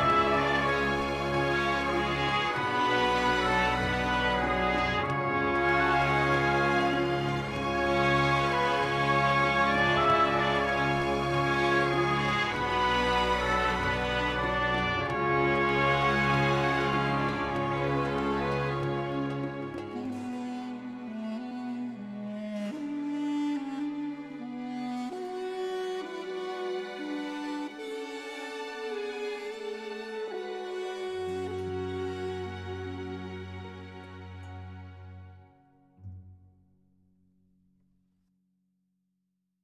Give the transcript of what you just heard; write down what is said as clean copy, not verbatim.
(no speech)